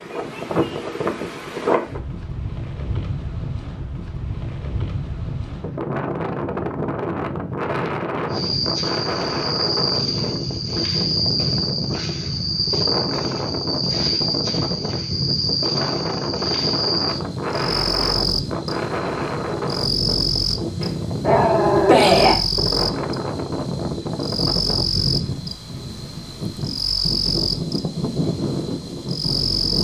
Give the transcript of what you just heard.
(no speech)